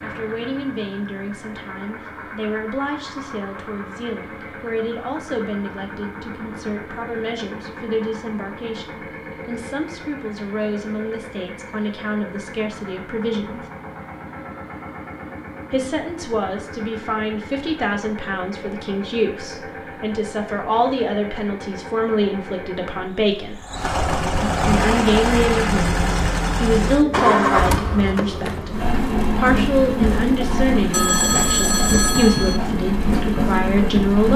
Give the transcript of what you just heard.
After waiting in vain during some time, they were obliged to sail towards Zealand, where it had also been neglected to concert proper measures for their disembarkation, and some scruples arose among the states on account of the scarcity of provisions. His sentence was to be fined 50,000 pounds for the king's use, and to suffer all the other penalties formerly inflicted upon Bacon. An ungainly individual, he was ill qualified to command respect. Partial and undiscerning in his affections, he was little fitted to acquire general